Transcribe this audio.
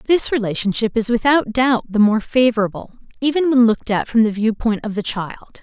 This relationship is without doubt the more favorable, even when looked at from the viewpoint of the child.